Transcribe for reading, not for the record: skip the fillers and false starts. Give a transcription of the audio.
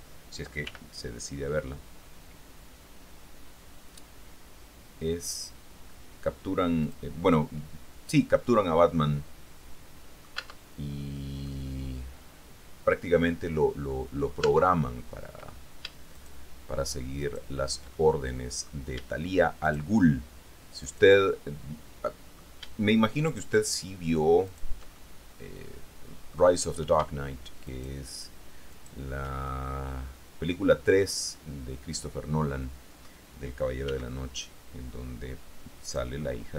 si es que se decide a verla, es capturan a Batman y prácticamente lo programan para seguir las órdenes de Talia al Ghul. Si usted, me imagino que usted sí vio Rise of the Dark Knight, que es la película 3 de Christopher Nolan, del Caballero de la Noche, en donde sale la hija